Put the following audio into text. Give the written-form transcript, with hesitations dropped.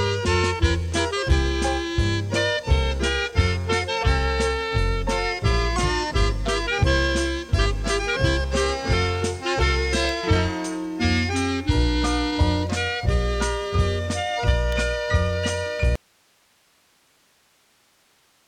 (no speech)